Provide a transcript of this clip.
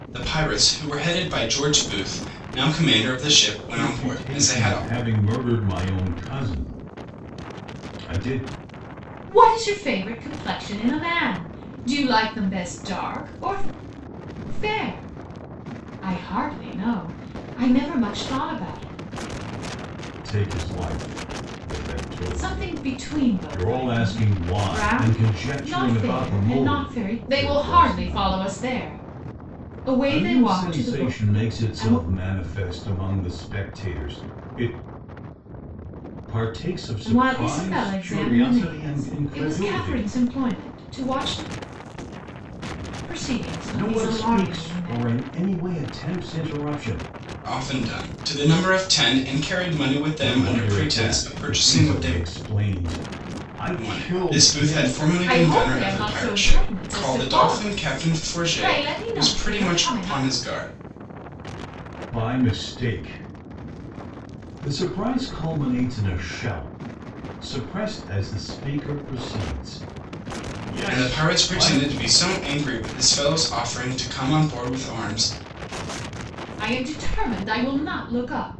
The pirates, who were headed by George Booth, now commander of the ship, went on board, as they had all. Having murdered my own cousin. I did. What is your favorite complexion in a man? Do you like them best dark or fair? I hardly know. I never much thought about it. Take his wife. Something between both. You're all asking why and conjecturing about the motive. Not very. They will hardly follow us there. Away they walk to the book. Sensation makes itself manifest among the spectators. It partakes of surprise, curiosity, and incredulity. It was Catherine's employment to watch the proceedings. No one speaks or in any way attempts interruption. Often done, to the number of 10, and carried money with them under pretense of purchasing what they explained. This Booth had formerly been gunner of a pirate ship called the Dolphin. Captain Forget was pretty much upon his guard. By mistake. The surprise culminates in a shout, suppressed as the speaker proceeds. Yes, and the pirates pretended to be so angry with this fellow's offering to come on board with arms. I am determined I will not look up.